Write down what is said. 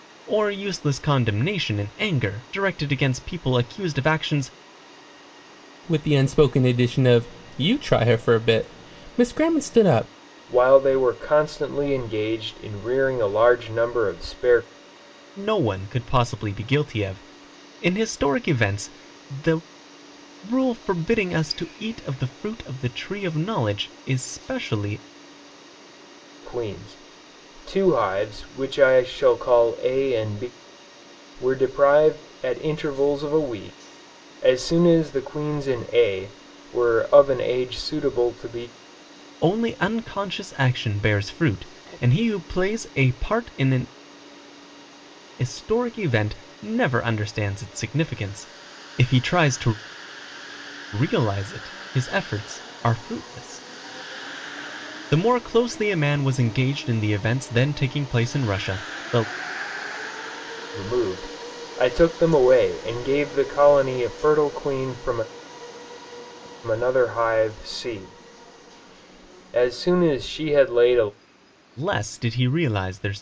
or useless condemnation and anger directed against people accused of actions with the unspoken addition of, "You try her for a bit." Miss Grammont stood up. While they were constantly engaged in rearing a large number of spare no one could possibly be guilty of. In historic events, the rule forbidding us to eat of the fruit of the tree of knowledge is specially queens. 2 hives, which I shall call A and B, were deprived at intervals of a week. As soon as the queens in A were of an age suitable to be only unconscious action bears fruit, and he who plays a part in an historic event never understands its significance. If he tries to realize it, his efforts are fruitless. The more closely a man was engaged in the events then taking place in Russia, the removed. I took them away and gave the colony a fertile queen from another hive C. As soon as she had laid a less did he realize their